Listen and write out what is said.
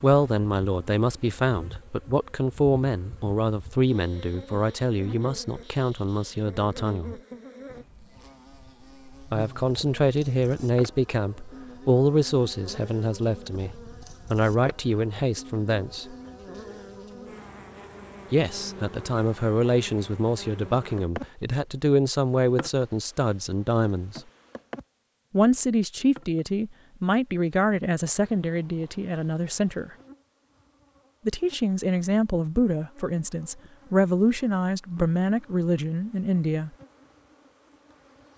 Well then, my lord, they must be found. But what can 4 men, or rather 3 men do? For I tell you, you must not count on Monsieur d'Artagnan. I have concentrated here at Naseby camp all the resources heaven has left to me, and I write to you in haste from thence. Yes, at the time of her relations with Monsieur de Buckingham, it had to do in some way with certain studs and diamonds. One city's chief deity might be regarded as a secondary deity at another center. The teachings and example of Buddha, for instance, revolutionized Brahmanic religion in India.